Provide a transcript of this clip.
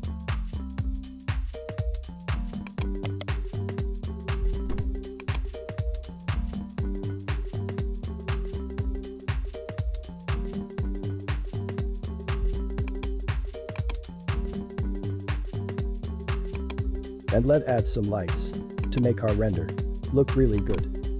And let's add some lights to make our render look really good.